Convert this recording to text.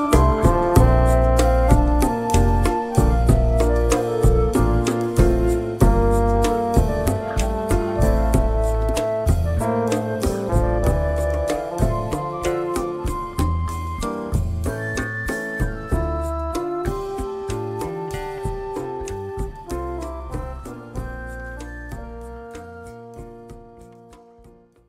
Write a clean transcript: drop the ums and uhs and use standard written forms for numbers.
(no speech)